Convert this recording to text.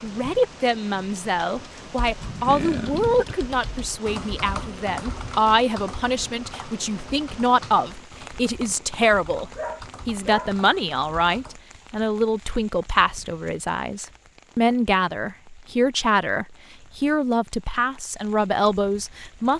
rid of them, mademoiselle. Why, all the world could not persuade me out of them. I have a punishment which you think not of. It is terrible. He's got the money, all right. And a little twinkle passed over his eyes. Men gather, hear chatter, hear love to pass and rub elbows, must